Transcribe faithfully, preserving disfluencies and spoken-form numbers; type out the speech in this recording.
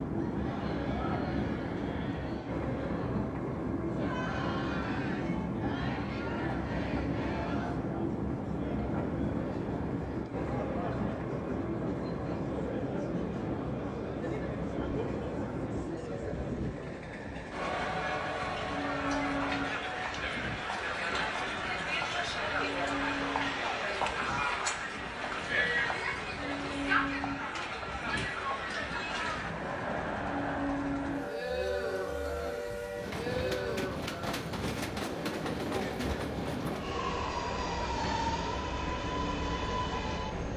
(no speech)